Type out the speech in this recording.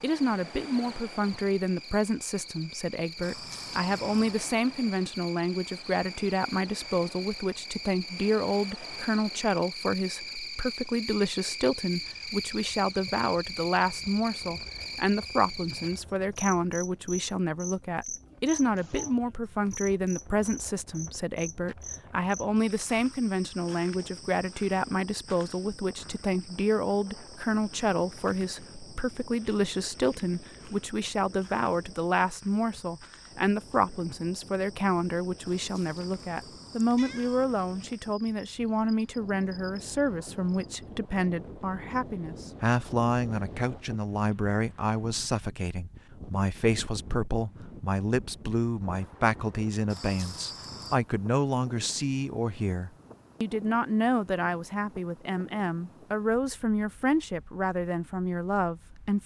"It is not a bit more perfunctory than the present system," said Egbert. "I have only the same conventional language of gratitude at my disposal with which to thank dear old Colonel Chettle for his perfectly delicious Stilton, which we shall devour to the last morsel, and the Froplinsons for their calendar, which we shall never look at." "It is not a bit more perfunctory than the present system," said Egbert. "I have only the same conventional language of gratitude at my disposal with which to thank dear old Colonel Chettle for his perfectly delicious Stilton, which we shall devour to the last morsel, and the Froplinsons for their calendar, which we shall never look at." The moment we were alone, she told me that she wanted me to render her a service from which depended our happiness. Half lying on a couch in the library, I was suffocating. My face was purple, my lips blue, my faculties in abeyance. I could no longer see or hear. "You did not know that I was happy with M.M. arose from your friendship rather than from your love, and